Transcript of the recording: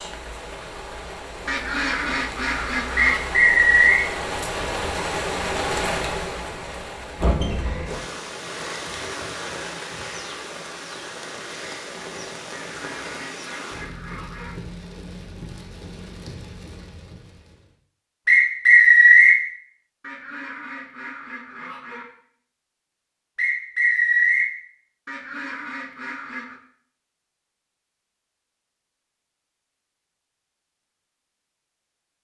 (no speech)